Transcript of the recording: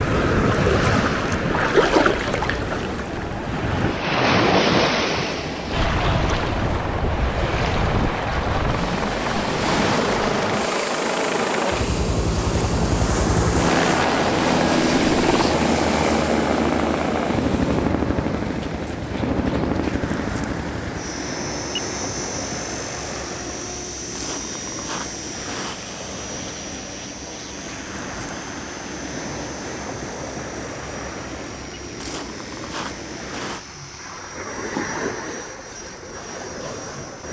(no speech)